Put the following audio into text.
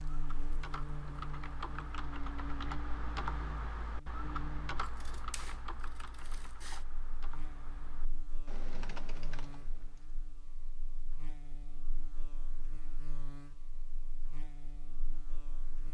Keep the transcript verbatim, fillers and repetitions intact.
(no speech)